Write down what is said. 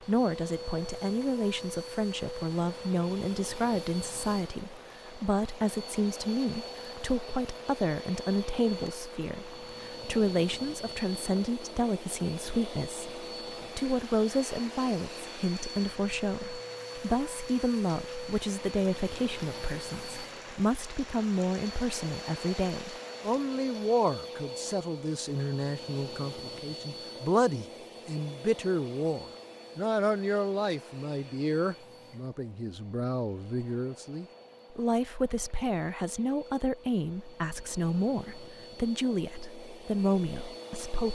nor does it point to any relations of friendship or love known and described in society, but, as it seems to me, to a quite other and unattainable sphere, to relations of transcendent delicacy and sweetness, to what roses and violets hint and foreshow. Thus even love, which is the deification of persons, must become more impersonal every day. Only war could settle this international complication. Bloody and bitter war. Not on your life, my dear, mopping his brow vigorously. Life with this pair has no other aim, asks no more, than Juliet, than Romeo, as